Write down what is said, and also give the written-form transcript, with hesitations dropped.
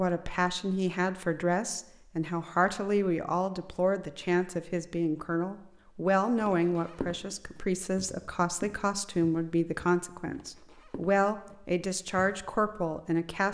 What a passion he had for dress, and how heartily we all deplored the chance of his being colonel, well knowing what precious caprices of costly costume would be the consequence. Well, a discharged corporal in a